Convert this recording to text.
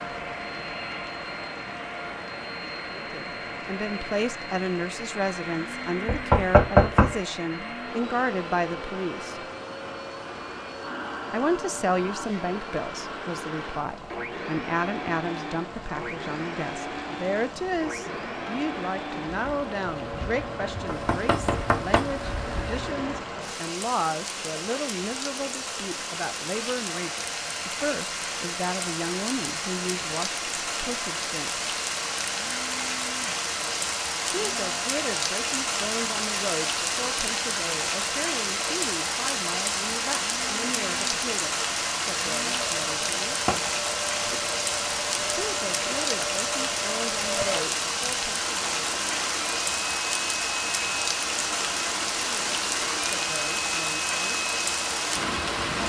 and been placed at a nurse's residence under the care of a physician and guarded by the police. "I want to sell you some bank bills," was the reply, and Adam Adams dumped the package on the desk. "There it is. You'd like to narrow down the great question of race, language, traditions, and laws to a little miserable dispute about labor and wages. The first is that of a young woman who used postage stamps. She is as good as breaking stones on the road for 4 pence a day, or carrying seaweed 5 miles on your back when you are the potato," said Rose meditatively. "She is as good as breaking stones on the road for 4 pence a day."